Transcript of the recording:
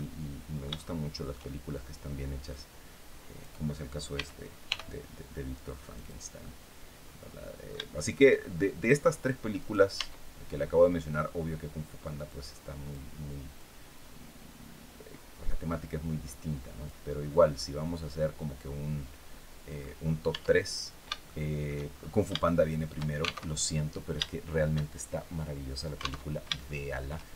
y me gustan mucho las películas que están bien hechas, como es el caso de Víctor Frankenstein, ¿verdad? Así que de estas 3 películas que le acabo de mencionar, obvio que Kung Fu Panda pues está pues la temática es muy distinta, ¿no? Pero igual, si vamos a hacer como que un top 3, Kung Fu Panda viene primero. Lo siento, pero es que realmente está maravillosa la película, véala.